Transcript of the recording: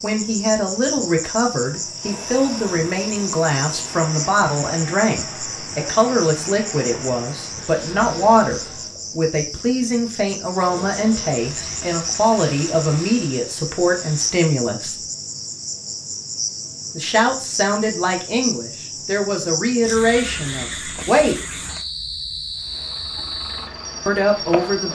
When he had a little recovered, he filled the remaining glass from the bottle and drank. A colorless liquid it was, but not water, with a pleasing faint aroma and taste, and a quality of immediate support and stimulus. The shouts sounded like English. There was a reiteration of, "Wait!" Poured up over the